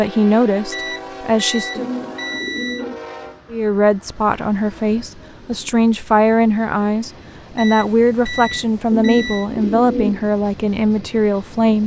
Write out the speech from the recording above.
But he noticed, as she stood, a red spot on her face, a strange fire in her eyes, and that weird reflection from the maple enveloping her like an immaterial flame.